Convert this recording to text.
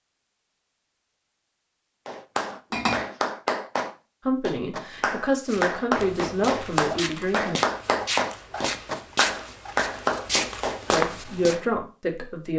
company. The custom of the country does not permit you to drink until you have drunk thick of the